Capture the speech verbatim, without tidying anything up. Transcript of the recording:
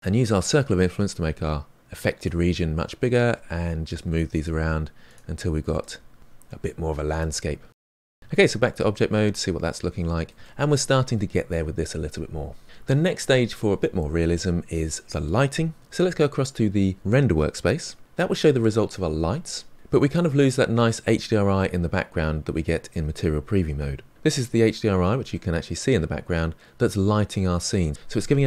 and use our circle of influence to make our affected region much bigger, and just move these around until we've got a bit more of a landscape. Okay, so back to object mode, see what that's looking like, and we're starting to get there with this a little bit more. The next stage for a bit more realism is the lighting. So let's go across to the render workspace. That will show the results of our lights, but we kind of lose that nice H D R I in the background that we get in material preview mode. This is the H D R I, which you can actually see in the background, that's lighting our scene. So it's giving